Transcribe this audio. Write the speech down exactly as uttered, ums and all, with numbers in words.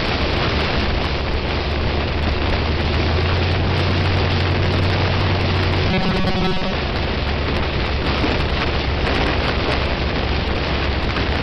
(no speech)